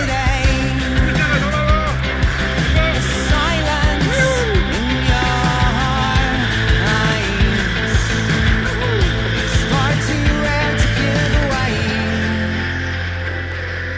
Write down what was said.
(no speech)